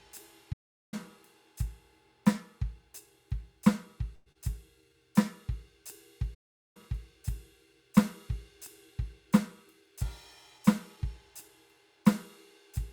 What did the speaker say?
(no speech)